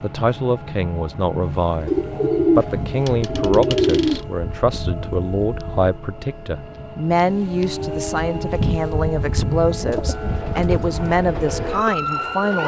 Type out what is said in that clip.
The title of king was not revived, but the kingly prerogatives were entrusted to a Lord High Protector. Men used to the scientific handling of explosives, and it was men of this kind who finally